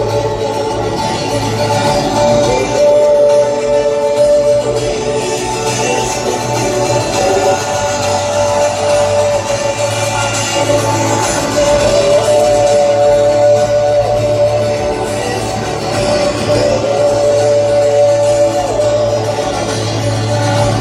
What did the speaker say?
(no speech)